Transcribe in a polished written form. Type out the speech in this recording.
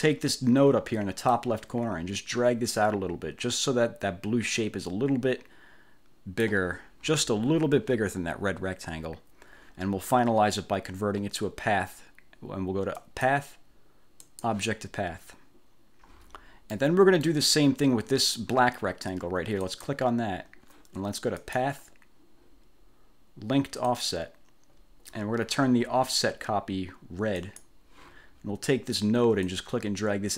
take this node up here in the top left corner and just drag this out a little bit, just so that that blue shape is a little bit bigger, just a little bit bigger than that red rectangle. And we'll finalize it by converting it to a path. And we'll go to Path, Object to Path. And then we're going to do the same thing with this black rectangle right here. Let's click on that. And let's go to Path, Linked Offset. And we're going to turn the offset copy red. And we'll take this node and just click and drag this